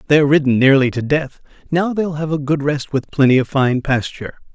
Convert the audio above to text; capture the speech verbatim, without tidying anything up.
They're ridden nearly to death. Now they'll have a good rest with plenty of fine pasture.